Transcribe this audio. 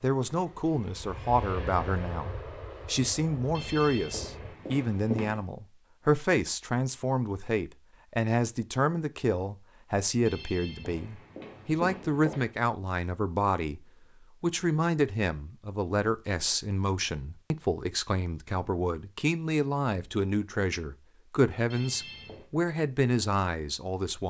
There was no coolness or hauteur about her now. She seemed more furious even than the animal, her face transformed with hate, and as determined to kill as he had appeared to be. He liked the rhythmic outline of her body, which reminded him of a letter S in motion. "Thankful!" exclaimed Cowperwood, keenly alive to a new treasure. Good heavens, where had been his eyes all this while?